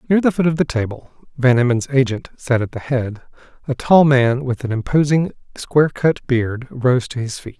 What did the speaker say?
Near the foot of the table, Van Emmon's agent sat at the head. A tall man with an imposing, square-cut beard rose to his feet.